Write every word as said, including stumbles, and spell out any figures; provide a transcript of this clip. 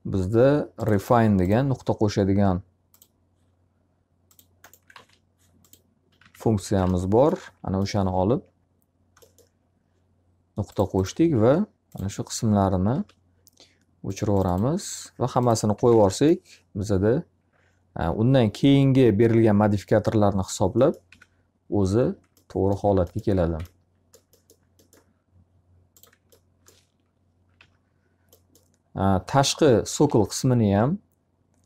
bizda refine degan nuqta qo'shadigan funksiyamiz bor. Ana o'shani olib nuqta qo'shdik va ana shu qismlarini o'chiraveramiz va hammasini qo'yib yuborsak, bizda undan keyingi berilgan modifikatorlarni hisoblab o'zi to'g'ri holatga keladi. Tashqi sokol qismini ham